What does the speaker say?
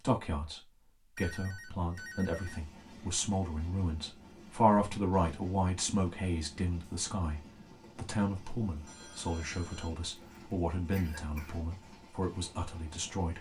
Dockyards, ghetto, plant and everything were smouldering ruins. Far off to the right, a wide smoke haze dimmed the sky. The town of Pullman, so the chauffeur told us, or what had been the town of Pullman, for it was utterly destroyed.